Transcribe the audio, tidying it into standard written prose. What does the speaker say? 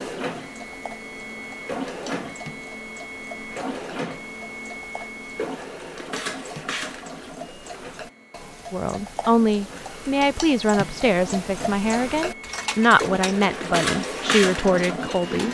World. Only, may I please run upstairs and fix my hair again? Not what I meant, Bunny, she retorted coldly.